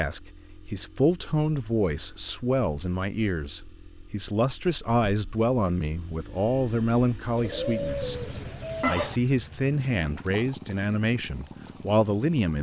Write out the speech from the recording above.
His full-toned voice swells in my ears. His lustrous eyes dwell on me with all their melancholy sweetness. I see his thin hand raised in animation, while the lineaments